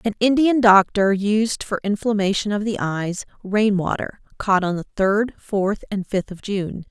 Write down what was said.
An Indian doctor used for inflammation of the eyes rainwater, caught on the 3rd, 4th, and 5th of June.